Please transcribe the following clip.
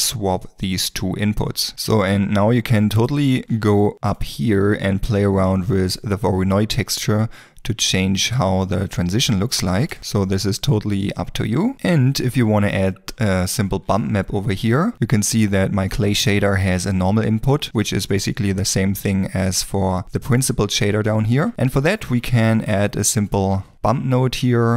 swap these two inputs. So, and now you can totally go up here and play around with the Voronoi texture to change how the transition looks like. So this is totally up to you. And if you want to add a simple bump map over here, you can see that my clay shader has a normal input, which is basically the same thing as for the principled shader down here. And for that, we can add a simple bump node here